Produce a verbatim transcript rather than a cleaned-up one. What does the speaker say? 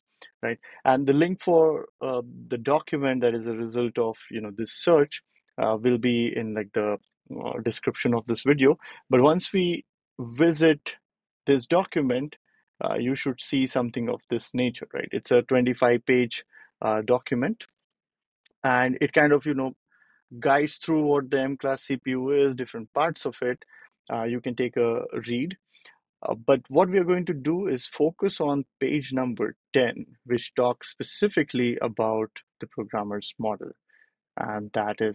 right? And the link for uh, the document that is a result of, you know, this search uh, will be in like the uh, description of this video. But once we visit this document, uh, you should see something of this nature, right? It's a twenty-five page uh, document, and it kind of, you know, guides through what the M-class C P U is, different parts of it. Uh, you can take a read. Uh, but what we are going to do is focus on page number ten, which talks specifically about the programmer's model. And that is